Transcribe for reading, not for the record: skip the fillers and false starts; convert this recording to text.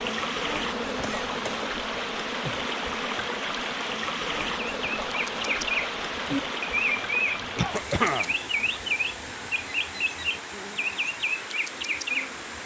(no speech)